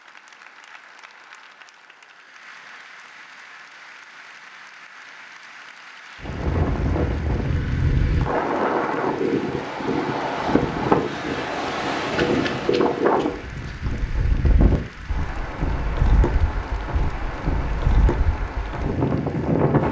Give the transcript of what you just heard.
(no speech)